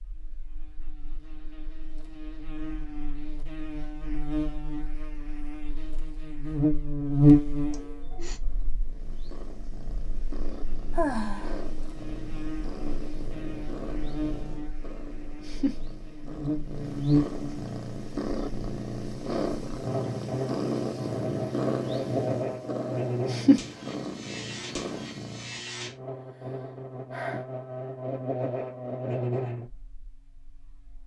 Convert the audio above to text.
(no speech)